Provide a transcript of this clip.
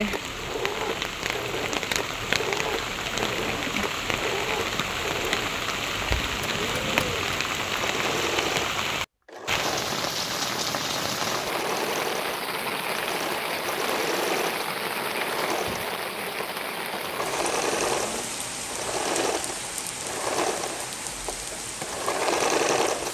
(no speech)